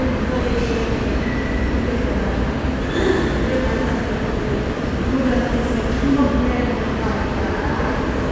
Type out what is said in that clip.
(no speech)